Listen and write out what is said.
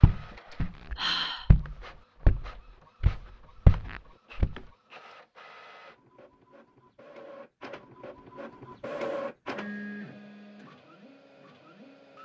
(no speech)